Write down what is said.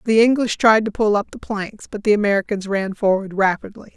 The English tried to pull up the planks, but the Americans ran forward rapidly.